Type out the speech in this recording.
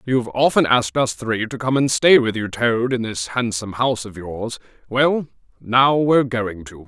You've often asked us three to come and stay with you, Toad, in this handsome house of yours. Well, now we're going to.